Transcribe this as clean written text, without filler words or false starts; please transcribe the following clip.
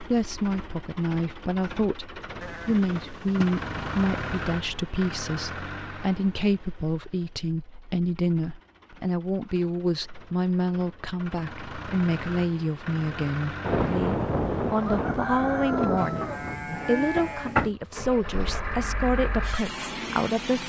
Yes, my pocket knife, but I thought you meant we might be dashed to pieces and incapable of eating any dinner, and I won't be always my man'll come back and make a lady of me again. On the following morning, a little company of soldiers escorted the prince out of the